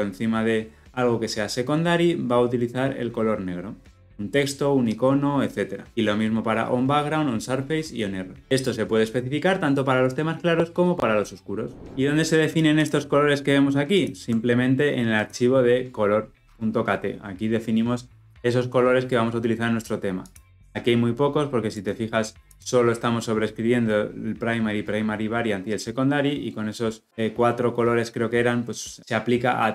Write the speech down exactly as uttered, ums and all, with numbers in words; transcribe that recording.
encima de algo que sea secondary va a utilizar el color negro. Un texto, un icono, etcétera. Y lo mismo para onBackground, onSurface y onError. Esto se puede especificar tanto para los temas claros como para los oscuros. ¿Y dónde se definen estos colores que vemos aquí? Simplemente en el archivo de color.kt. Aquí definimos esos colores que vamos a utilizar en nuestro tema. Aquí hay muy pocos porque si te fijas solo estamos sobreescribiendo el primary, primary variant y el secondary, y con esos eh, cuatro colores creo que eran, pues se aplica a